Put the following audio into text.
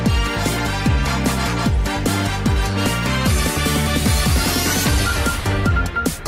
(no speech)